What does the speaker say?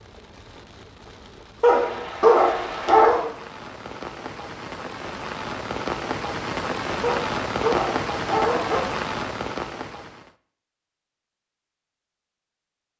(no speech)